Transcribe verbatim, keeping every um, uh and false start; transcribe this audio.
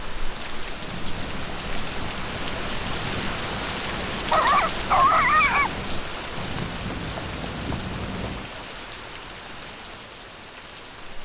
(no speech)